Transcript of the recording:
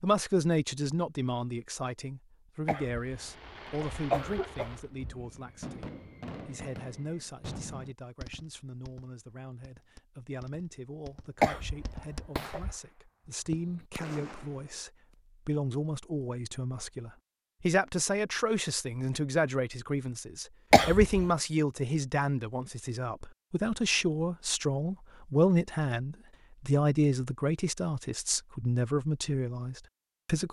The muscular's nature does not demand the exciting, the gregarious, or the food and drink things that lead towards laxity. His head has no such decided digressions from the normal as the round head of the Alimentive or the kite-shaped head of the Thoracic. The steam, calliope voice belongs almost always to a muscular. He's apt to say atrocious things and to exaggerate his grievances. Everything must yield to his dander once it is up. Without a sure, strong, well-knit hand, the ideas of the greatest artists could never have materialized. Physical